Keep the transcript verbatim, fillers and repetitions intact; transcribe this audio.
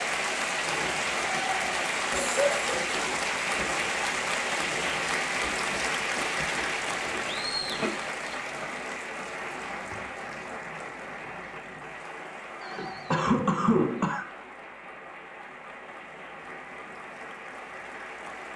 (no speech)